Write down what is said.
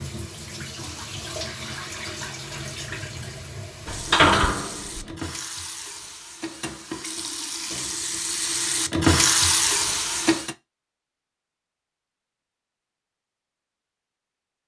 (no speech)